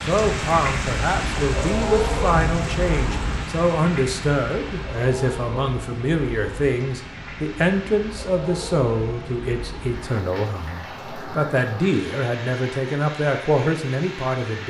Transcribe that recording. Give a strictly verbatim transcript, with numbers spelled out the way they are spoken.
So calm perhaps will be the final change, so undisturbed, as if among familiar things, the entrance of the soul to its eternal home. But that deer had never taken up their quarters in any part of the